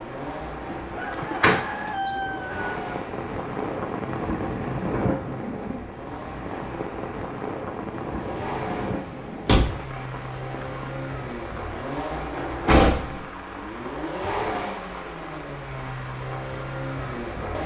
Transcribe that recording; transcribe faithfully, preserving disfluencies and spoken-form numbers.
(no speech)